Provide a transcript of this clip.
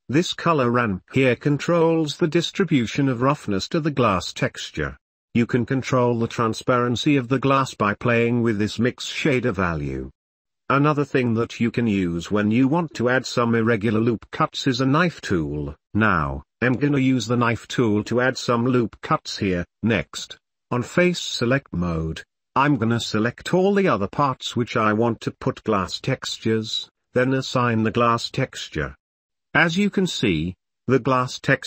This color ramp here controls the distribution of roughness to the glass texture. You can control the transparency of the glass by playing with this mix shader value. Another thing that you can use when you want to add some irregular loop cuts is a knife tool. Now, I'm gonna use the knife tool to add some loop cuts here. Next, on face select mode, I'm gonna select all the other parts which I want to put glass textures, then assign the glass texture. As you can see, the glass texture